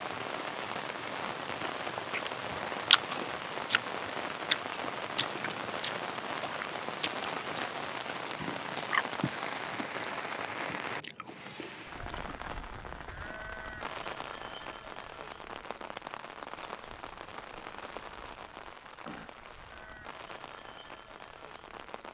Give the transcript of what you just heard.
(no speech)